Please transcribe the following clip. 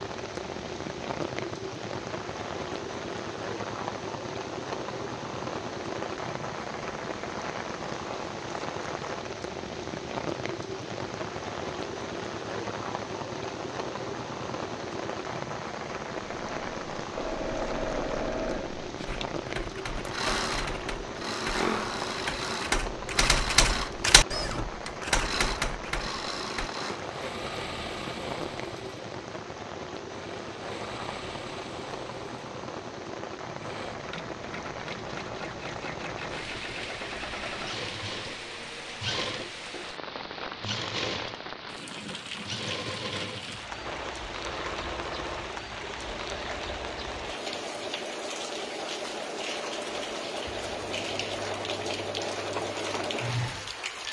(no speech)